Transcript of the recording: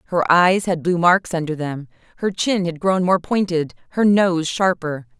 Her eyes had blue marks under them. Her chin had grown more pointed, her nose sharper.